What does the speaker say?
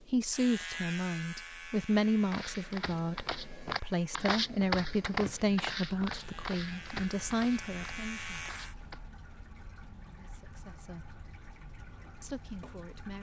He soothed her mind with many marks of regard, placed her in a reputable station about the Queen, and assigned her a pension. His successor, looking for it